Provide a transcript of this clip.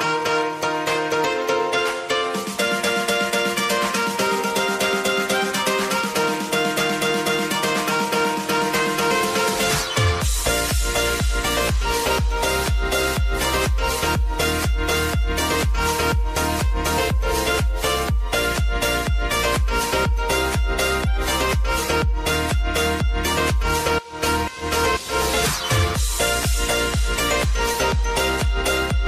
(no speech)